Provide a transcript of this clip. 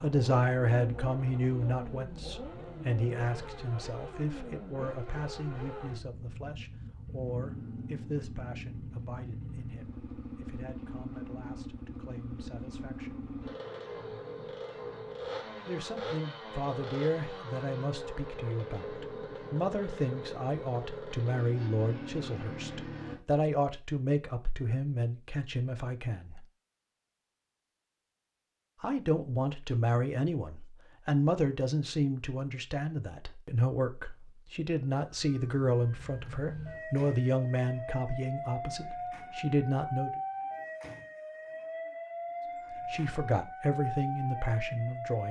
A desire had come he knew not whence, and he asked himself if it were a passing weakness of the flesh, or if this passion abided in him, if it had come at last to claim satisfaction. "There's something, father dear, that I must speak to you about. Mother thinks I ought to marry Lord Chislehurst, that I ought to make up to him and catch him if I can." "I don't want to marry anyone, and Mother doesn't seem to understand that in her work." She did not see the girl in front of her, nor the young man copying opposite. She did not notice. She forgot everything in the passion of drawing.